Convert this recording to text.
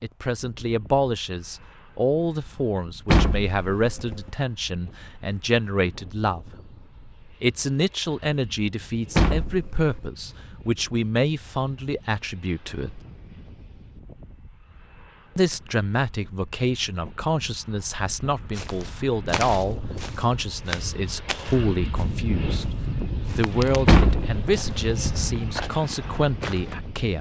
It presently abolishes all the forms which may have arrested attention and generated love. Its initial energy defeats every purpose which we may fondly attribute to it. This dramatic vocation of consciousness has not been fulfilled at all. Consciousness is wholly confused. The world it envisages seems consequently a chaos.